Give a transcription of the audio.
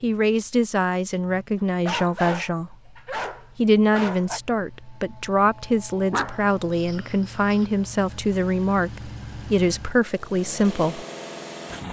He raised his eyes and recognized Jean Valjean. He did not even start, but dropped his lids proudly and confined himself to the remark: "It is perfectly simple."